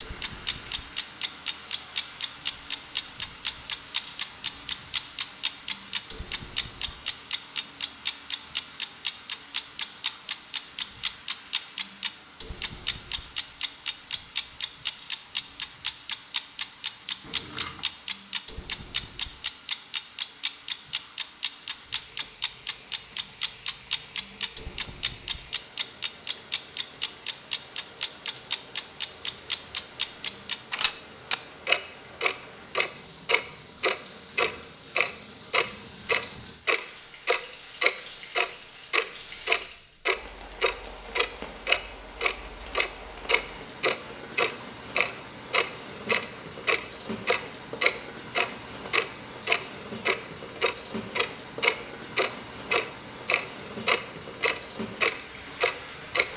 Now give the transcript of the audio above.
(no speech)